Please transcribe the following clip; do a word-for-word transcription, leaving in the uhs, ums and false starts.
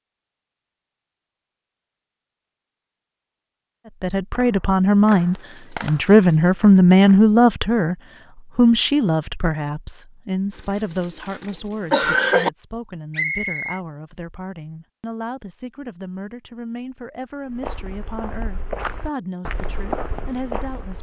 that had preyed upon her mind and driven her from the man who loved her, whom she loved perhaps, in spite of those heartless words which she had spoken in the bitter hour of their parting. And allow the secret of the murder to remain for ever a mystery upon earth. God knows the truth, and has doubtless